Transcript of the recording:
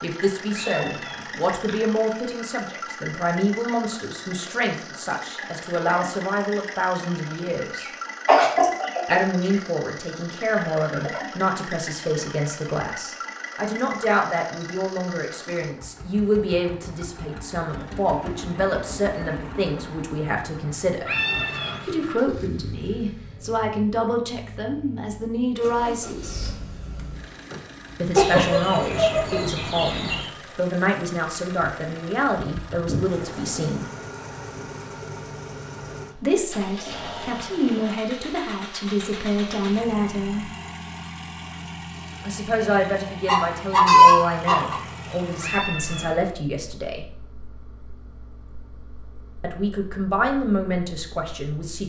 If this be so, what could be a more fitting subject than primeval monsters whose strength is such as to allow survival of thousands of years? Adam leaned forward, taking care, however, not to press his face against the glass. I do not doubt that, with your longer experience, you will be able to dissipate some of the fog which envelops certain of the things which we have to consider. Could you quote them to me, so I can double-check them as the need arises? With his special knowledge, it was appalling, though the night was now so dark that in reality there was little to be seen. This said, Captain Nemo headed to the hatch and disappeared down the ladder. I suppose I had better begin by telling you all I know, all that has happened since I left you yesterday. That we could combine the momentous question with secret